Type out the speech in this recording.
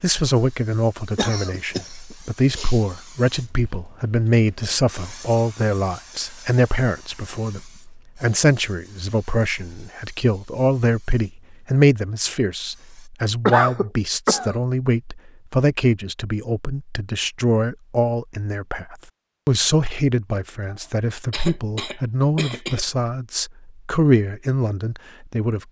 This was a wicked and awful determination, but these poor, wretched people had been made to suffer all their lives, and their parents before them, and centuries of oppression had killed all their pity and made them as fierce as wild beasts that only wait for their cages to be opened to destroy all in their path. It was so hated by France that if the people had known of Lassade's career in London, they would have